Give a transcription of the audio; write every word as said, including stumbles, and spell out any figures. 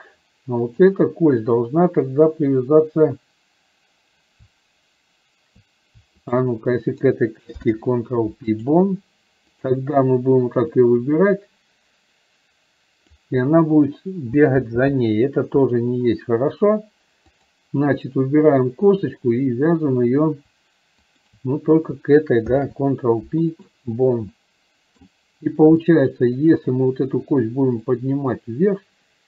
А вот эта кость должна тогда привязаться. А ну-ка, если к этой кости контрол-пи бон, тогда мы будем как и выбирать. И она будет бегать за ней. Это тоже не есть хорошо. Значит, выбираем косточку и вяжем ее, ну, только к этой, да, контрол-пи бон. И получается, если мы вот эту кость будем поднимать вверх,